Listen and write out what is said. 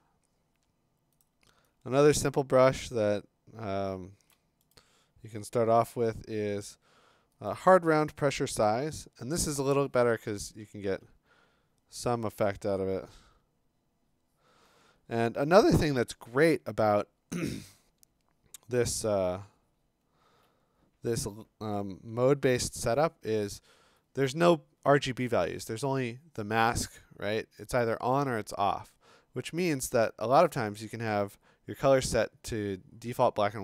Another simple brush that you can start off with is hard round pressure size, and this is a little better because you can get some effect out of it. And another thing that's great about this this mode-based setup is there's no RGB values. There's only the mask, right? It's either on or it's off, which means that a lot of times you can have your color set to default black and